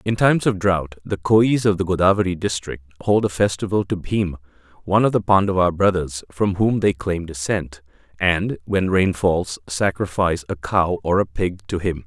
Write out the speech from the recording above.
In times of drought, the Koyis of the Godavari district hold a festival to Bhima, one of the Pandava brothers from whom they claim descent, and, when rain falls, sacrifice a cow or a pig to him.